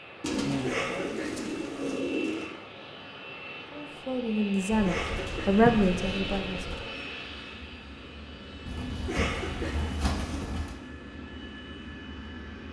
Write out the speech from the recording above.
Floating in the zenith, a remnant of the brightness.